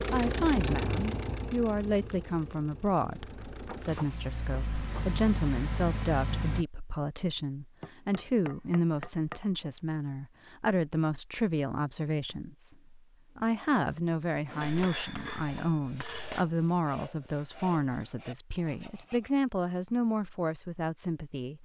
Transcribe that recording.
"I find, ma'am, you are lately come from abroad," said Mr. Scrope, a gentleman self-dubbed a deep politician, and who, in the most sententious manner, uttered the most trivial observations. "I have no very high notion, I own, of the morals of those foreigners at this period. Example has no more force without sympathy